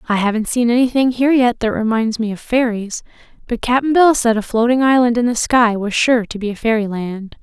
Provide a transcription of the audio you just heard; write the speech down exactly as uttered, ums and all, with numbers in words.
I haven't seen anything here yet that reminds me of fairies, but Cap'n Bill said a floating island in the sky was sure to be a fairyland.